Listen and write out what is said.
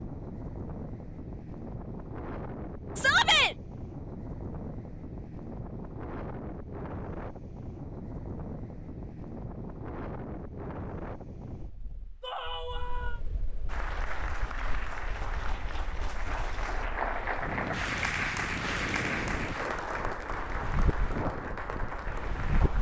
Stop it!